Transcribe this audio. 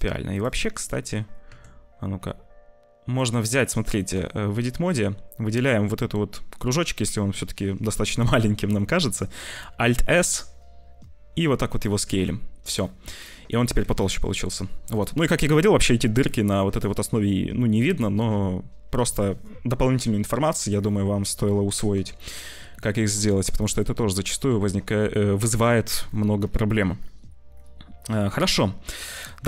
принципиально. И вообще, кстати, а ну-ка, можно взять, смотрите, в Edit моде выделяем вот этот вот кружочек, если он все-таки достаточно маленьким нам кажется, Alt-S, и вот так вот его скейлим. Все. И он теперь потолще получился. Вот. Ну и как я говорил, вообще эти дырки на вот этой вот основе, ну, не видно, но просто дополнительную информацию, я думаю, вам стоило усвоить, как их сделать, потому что это тоже зачастую вызывает много проблем. Хорошо.